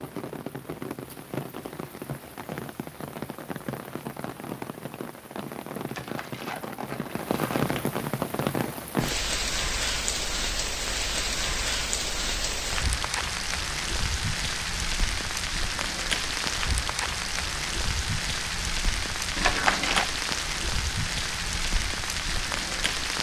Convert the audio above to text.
(no speech)